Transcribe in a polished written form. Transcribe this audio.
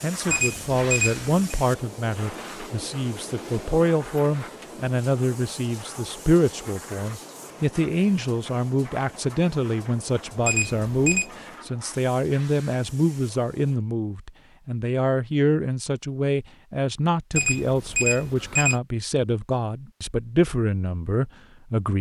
Hence it would follow that one part of matter receives the corporeal form and another receives the spiritual form. Yet the angels are moved accidentally when such bodies are moved, since they are in them as movers are in the moved, and they are here in such a way as not to be elsewhere, which cannot be said of God, but differ in number, agree